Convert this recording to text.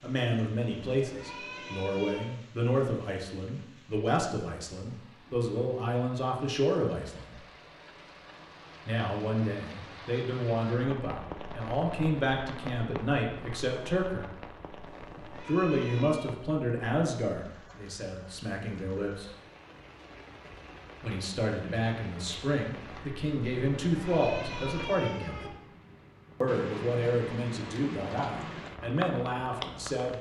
a man of many places. Norway, the north of Iceland, the west of Iceland, those little islands off the shore of Iceland. Now, one day, they'd been wandering about, and all came back to camp at night except Tyrker. Surely you must have plundered Asgard, they said, smacking their lips. When he started back in the spring, the king gave him 2 thralls as a parting gift. Word of what Eric meant to do got out, and men laughed and said,